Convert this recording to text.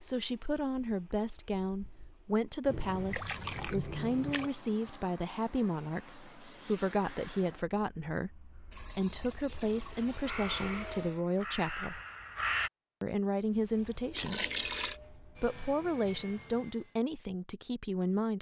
So she put on her best gown, went to the palace, was kindly received by the happy monarch, who forgot that he had forgotten her, and took her place in the procession to the royal chapel, in writing his invitations. But poor relations don't do anything to keep you in mind.